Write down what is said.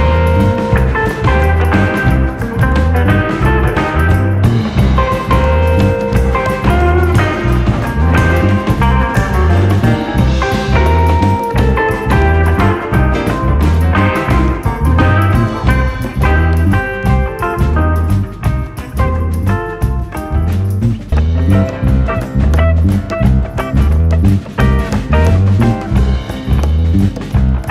(no speech)